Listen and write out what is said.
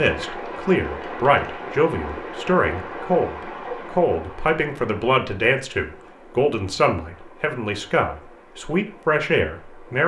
Mist, clear, bright, jovial, stirring, cold. Cold, piping for the blood to dance to. Golden sunlight, heavenly sky, sweet fresh air,